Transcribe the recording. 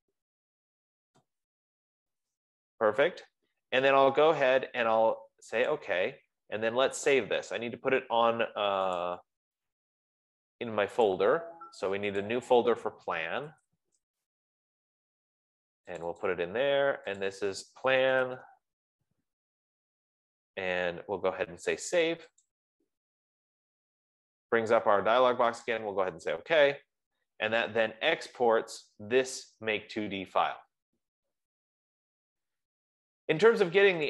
Perfect. And then I'll go ahead and I'll say, okay. And then let's save this. I need to put it on in my folder. So we need a new folder for plan. And we'll put it in there. And this is plan. And we'll go ahead and say save. Brings up our dialog box again. We'll go ahead and say okay. And that then exports this make2d file. In terms of getting the